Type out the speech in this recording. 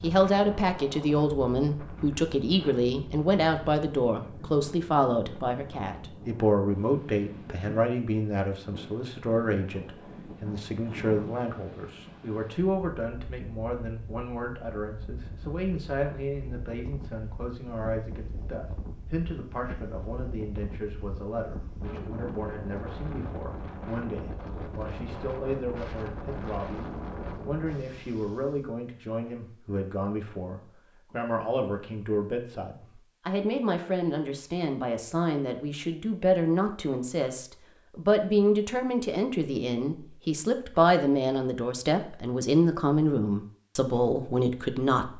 He held out a packet to the old woman, who took it eagerly and went out by the door, closely followed by her cat. It bore a remote date, the handwriting being that of some solicitor or agent, and the signature of the landholders. We were too overdone to make more than one-word utterances, so waiting silently in the blazing sun, closing our eyes against death. Pinned to the parchment of one of the indentures was a letter, which Winterbourne had never seen before. One day, while she still lay there with her head throbbing, wondering if she were really going to join him who had gone before, Grandma Oliver came to her bedside. I had made my friend understand by a sign that we should do better not to insist, but being determined to enter the inn, he slipped by the man on the doorstep and was in the common room, possible when it could not